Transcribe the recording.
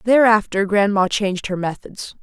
Thereafter, Grandma changed her methods.